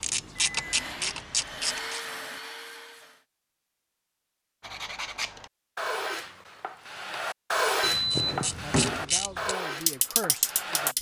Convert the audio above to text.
That was going to be a curse.